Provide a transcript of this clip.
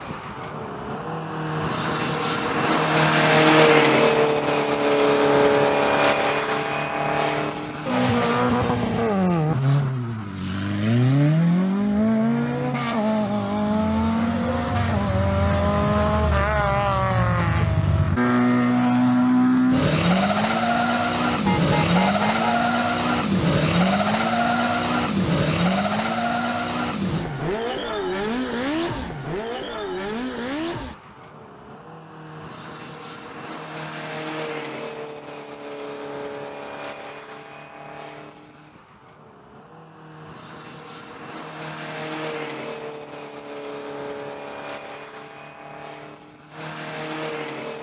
(no speech)